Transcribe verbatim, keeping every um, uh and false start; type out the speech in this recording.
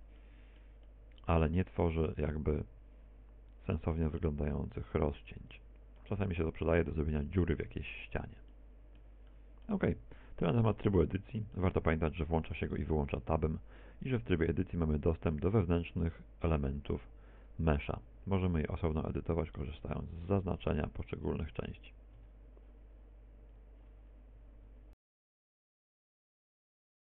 ale nie tworzy jakby sensownie wyglądających rozcięć. Czasami się to przydaje do zrobienia dziury w jakiejś ścianie. Ok, tyle na temat trybu edycji. Warto pamiętać, że włącza się go i wyłącza tabem i że w trybie edycji mamy dostęp do wewnętrznych elementów mesha. Możemy je osobno edytować, korzystając z zaznaczenia poszczególnych części.